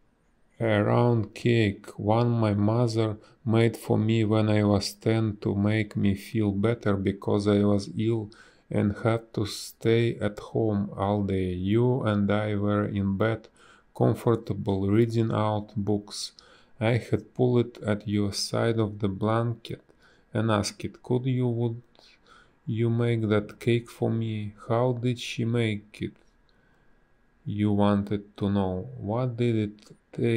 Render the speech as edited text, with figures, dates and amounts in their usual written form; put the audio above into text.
A round cake, one my mother made for me when I was 10 to make me feel better because I was ill and had to stay at home all day. You and I were in bed, comfortable, reading out books. I had pulled at your side of the blanket and asked, would you make that cake for me? How did she make it? You wanted to know. What did it take?